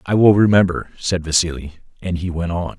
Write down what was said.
"I will remember," said Vasily, and he went on.